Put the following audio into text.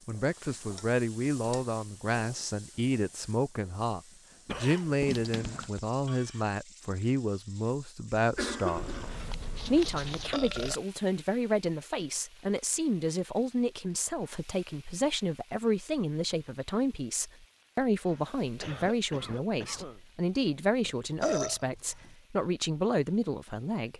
When breakfast was ready, we lolled on the grass and eat it smoking hot. Jim laid it in with all his might, for he was most about starved. Meantime, the cabbages all turned very red in the face, and it seemed as if Old Nick himself had taken possession of everything in the shape of a timepiece. Very full behind and very short in the waist, and indeed very short in other respects, not reaching below the middle of her leg.